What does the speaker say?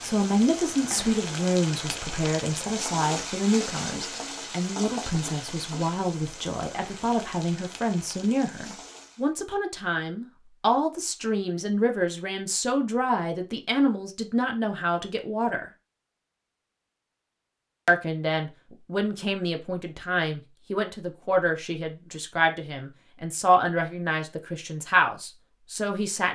So a magnificent suite of rooms was prepared and set aside for the newcomers, and the little princess was wild with joy at the thought of having her friends so near her. Once upon a time, all the streams and rivers ran so dry that the animals did not know how to get water. Darkened, and when came the appointed time, he went to the quarter she had described to him, and saw and recognized the Christian's house. So he sat